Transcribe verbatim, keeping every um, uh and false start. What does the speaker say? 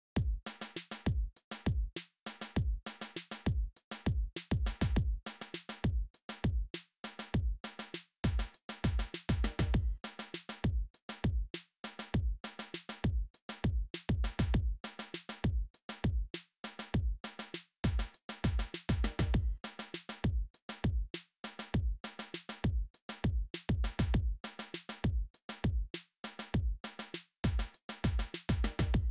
(no speech)